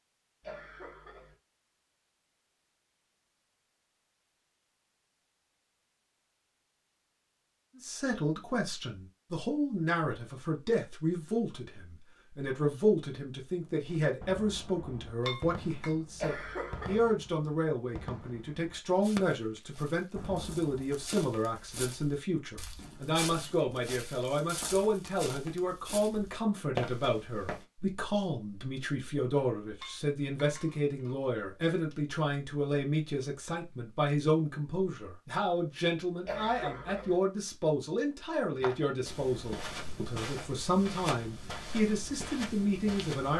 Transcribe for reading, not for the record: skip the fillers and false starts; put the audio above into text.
Settled question. The whole narrative of her death revolted him, and it revolted him to think that he had ever spoken to her of what he held sacred. He urged on the railway company to take strong measures to prevent the possibility of similar accidents in the future. And I must go, my dear fellow. I must go and tell her that you are calm and comforted about her. Be calm, Dmitri Fyodorovich, said the investigating lawyer, evidently trying to allay Mitya's excitement by his own composure. Now, gentlemen, I am at your disposal, entirely at your disposal. For some time, he had assisted at the meetings of an